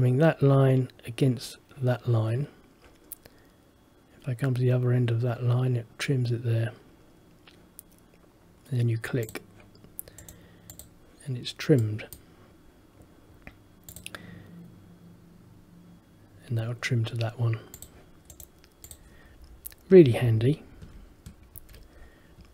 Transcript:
bring that line against that line. If I come to the other end of that line, it trims it there, and then you click and it's trimmed, and that will trim to that one. Really handy.